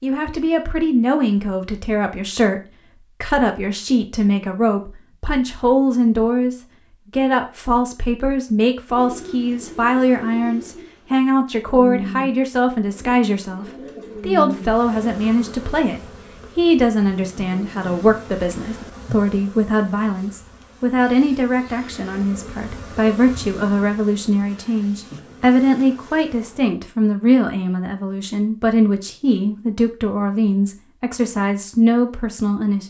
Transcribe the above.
You have to be a pretty knowing cove to tear up your shirt, cut up your sheet to make a rope, punch holes in doors, get up false papers, make false keys, file your irons, hang out your cord, hide yourself, and disguise yourself. The old fellow hasn't managed to play it. He doesn't understand how to work the business. Authority without violence, without any direct action on his part, by virtue of a revolutionary change, evidently quite distinct from the real aim of the evolution, but in which he, the Duc d'Orleans, exercised no personal initiative.